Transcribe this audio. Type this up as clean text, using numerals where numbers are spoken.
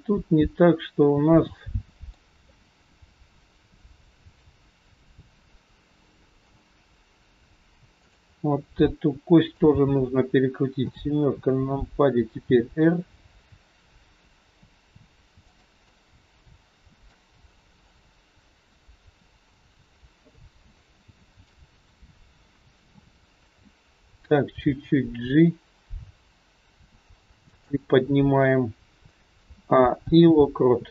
тут не так, что у нас вот эту кость тоже нужно перекрутить. Семерка на нампаде, теперь R. Так, чуть-чуть G. И поднимаем. И локрот.